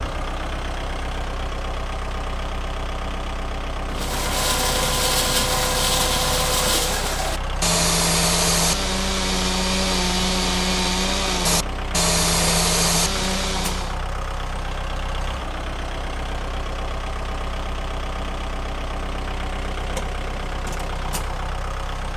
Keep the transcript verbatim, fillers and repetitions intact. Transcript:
(no speech)